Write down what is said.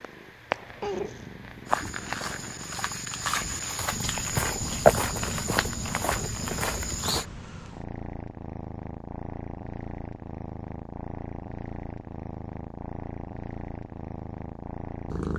(no speech)